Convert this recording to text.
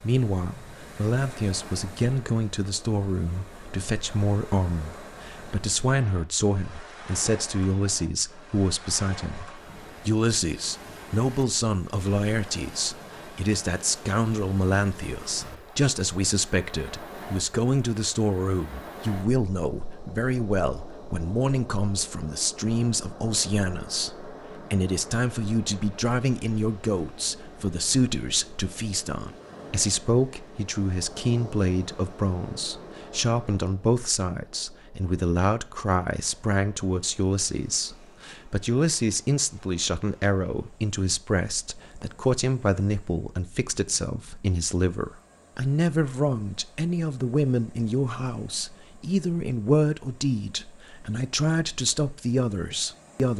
Meanwhile, Melanthius was again going to the storeroom to fetch more armor, but the swineherd saw him and said to Ulysses, who was beside him, "Ulysses, noble son of Laertes, it is that scoundrel Melanthius, just as we suspected, who is going to the storeroom. You will know very well when morning comes from the streams of Oceanus, and it is time for you to be driving in your goats for the suitors to feast on." As he spoke, he drew his keen blade of bronze, sharpened on both sides, and with a loud cry sprang towards Ulysses. But Ulysses instantly shot an arrow into his breast that caught him by the nipple and fixed itself in his liver. "I never wronged any of the women in your house, either in word or deed, and I tried to stop the others.